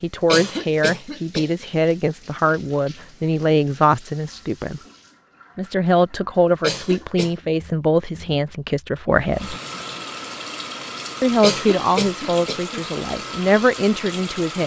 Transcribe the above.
He tore his hair, he beat his head against the hard wood, then he lay exhausted and stupid. Mr. Hill took hold of her sweet, pleading face in both his hands and kissed her forehead. Mr. Hill treated all his fellow creatures alike. It never entered into his head